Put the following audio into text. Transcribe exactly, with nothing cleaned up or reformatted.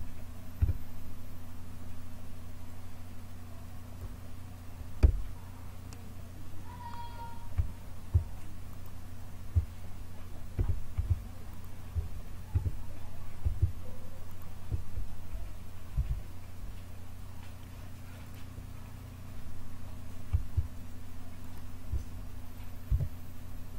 (no speech)